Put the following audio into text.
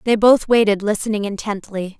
They both waited, listening intently.